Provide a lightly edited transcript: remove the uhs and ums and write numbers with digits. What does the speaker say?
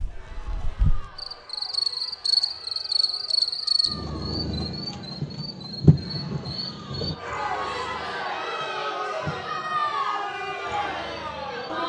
(no speech)